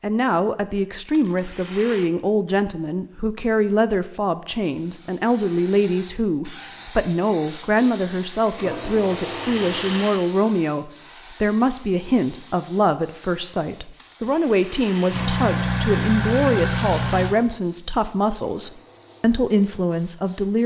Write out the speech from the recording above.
And now, at the extreme risk of wearying old gentlemen who carry leather fob chains, and elderly ladies who, but no, grandmother herself yet thrills at foolish immortal Romeo, there must be a hint of love at first sight. The runaway team was tugged to an inglorious halt by Remsen's tough muscles, mental influence of delirium.